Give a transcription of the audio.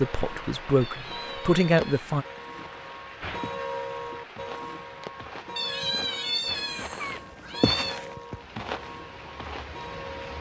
The pot was broken, putting out the fire.